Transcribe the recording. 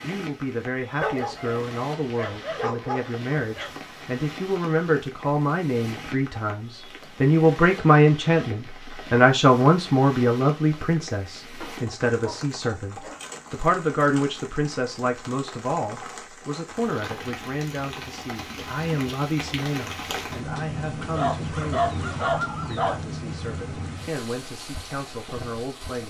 You will be the very happiest girl in all the world on the day of your marriage, and if you will remember to call my name 3 times, then you will break my enchantment, and I shall once more be a lovely princess instead of a sea serpent." The part of the garden which the princess liked most of all was a corner of it which ran down to the sea. "I am Labismena, and I have come to pray with you," replied the sea serpent, and went to seek counsel from her old playmate.